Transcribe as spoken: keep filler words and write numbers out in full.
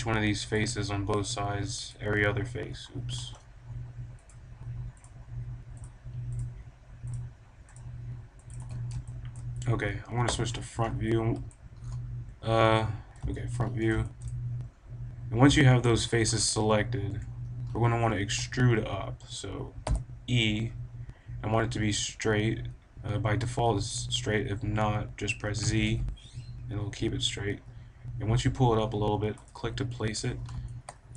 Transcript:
one of these faces on both sides, every other face. Oops. Okay, I want to switch to front view. Uh, okay, front view. And once you have those faces selected, we're going to want to extrude up. So E, I want it to be straight. Uh, by default, it's straight. If not, just press Z, and it'll keep it straight. And once you pull it up a little bit, click to place it.